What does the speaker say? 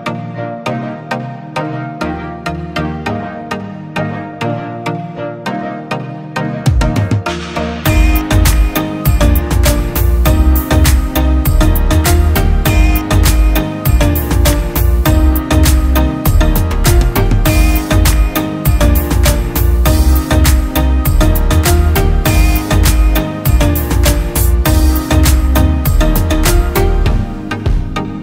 (no speech)